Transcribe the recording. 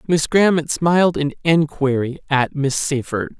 Miss Grammont smiled in enquiry at Miss Seyffert.